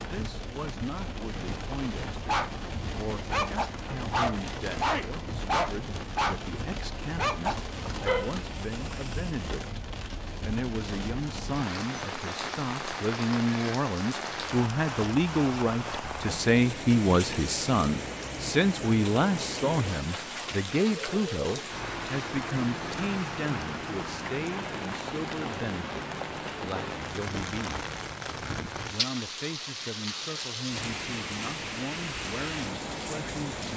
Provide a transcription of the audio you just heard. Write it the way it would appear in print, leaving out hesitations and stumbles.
This was not Woodley Poindexter, for after Calhoun's death, it was discovered that the ex-captain had once been a Benedict, and there was a young scion of his stock living in New Orleans who had the legal right to say he was his son. Since we last saw him, the gay Pluto has become tamed down to a staid and sober Benedict, like Joey B. When on the faces that encircle him he sees not one wearing expression